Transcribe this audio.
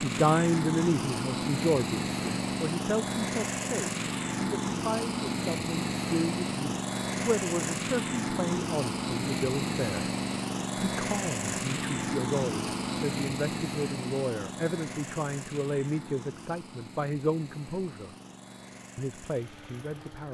He dined in an evening house in George's Street, where he felt himself safe in the society of Dublin's serious youth, where there was a certain plain honesty in the bill of fare. He called Mitya Fyodorov, said the investigating lawyer, evidently trying to allay Mitya's excitement by his own composure. In his place, he read the paragraph.